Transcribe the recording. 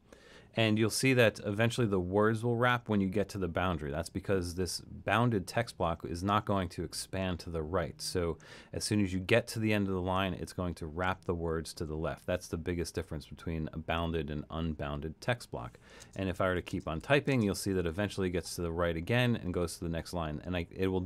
And you'll see that eventually the words will wrap when you get to the boundary. That's because this bounded text block is not going to expand to the right. So as soon as you get to the end of the line, it's going to wrap the words to the left. That's the biggest difference between a bounded and unbounded text block. And if I were to keep on typing, you'll see that eventually it gets to the right again and goes to the next line. And it will